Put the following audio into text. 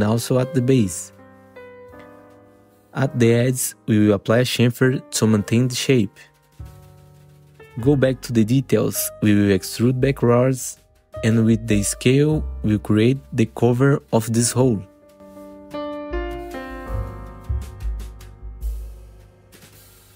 and also at the base. At the edges, we will apply a chamfer to maintain the shape. Go back to the details, we will extrude back rods, and with the scale, we'll create the cover of this hole.